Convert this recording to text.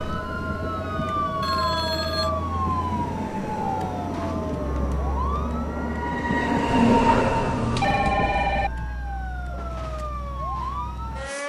(no speech)